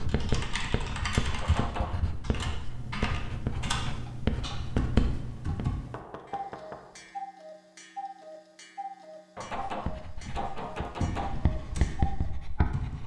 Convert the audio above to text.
(no speech)